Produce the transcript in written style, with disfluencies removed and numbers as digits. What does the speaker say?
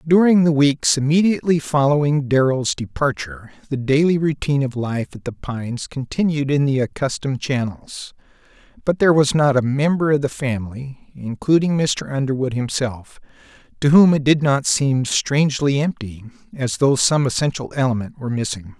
During the weeks immediately following Daryl's departure, the daily routine of life at the Pines continued in the accustomed channels. But there was not a member of the family, including Mr. Underwood himself, to whom it did not seem strangely empty, as though some essential element were missing.